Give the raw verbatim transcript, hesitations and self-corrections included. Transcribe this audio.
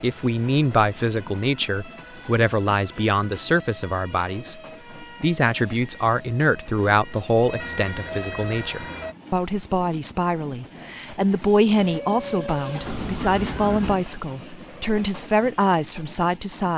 If we mean by physical nature whatever lies beyond the surface of our bodies, these attributes are inert throughout the whole extent of physical nature. About his body spirally, and the boy Henny, also bound, beside his fallen bicycle, turned his ferret eyes from side to side.